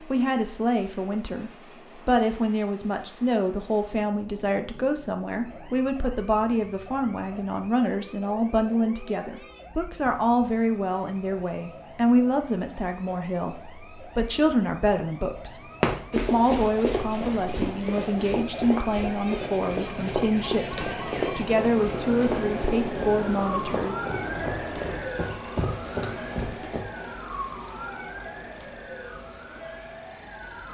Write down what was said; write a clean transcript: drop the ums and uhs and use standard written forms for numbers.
We had a sleigh for winter, but if when there was much snow the whole family desired to go somewhere, we would put the body of the farm wagon on runners and all bundle in together. Books are all very well in their way, and we love them at Sagamore Hill, but children are better than books. The small boy was convalescing and was engaged in playing on the floor with some tin ships, together with 2 or 3 pasteboard monitors.